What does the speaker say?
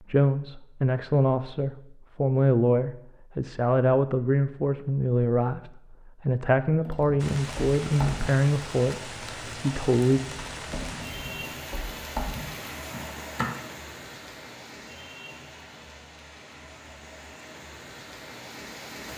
Jones, an excellent officer, formerly a lawyer, had sallied out with the reinforcement newly arrived, and attacking the party employed in repairing the fort, he totally